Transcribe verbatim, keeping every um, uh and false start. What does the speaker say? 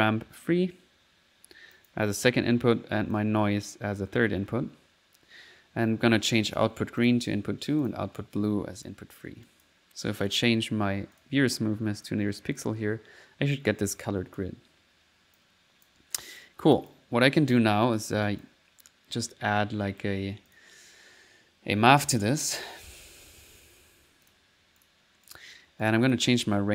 ramp three as a second input and my noise as a third input. And I'm going to change output green to input two and output blue as input three. So if I change my viewer smoothness to nearest pixel here, I should get this colored grid. Cool. What I can do now is uh, just add like a, a math to this. And I'm going to change my range